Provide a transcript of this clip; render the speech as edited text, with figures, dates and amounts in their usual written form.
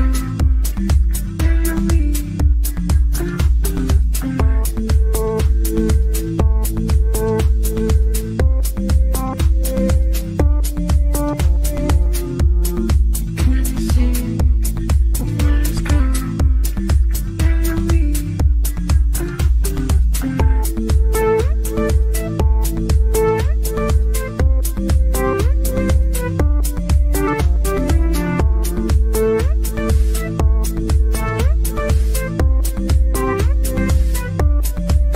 (no speech)